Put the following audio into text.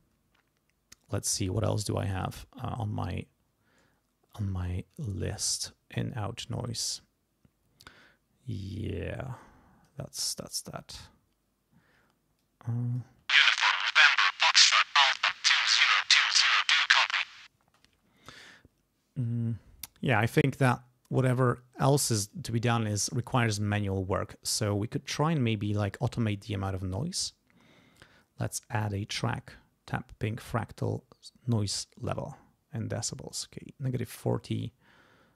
Let's see, what else do I have on my list in out noise? Yeah, that's that. Uniform November Foxtrot Alpha 2020 do copy. Yeah, I think that whatever else is to be done requires manual work. So we could try and maybe like automate the amount of noise. Let's add a track, tap pink fractal noise level and decibels. Okay, -40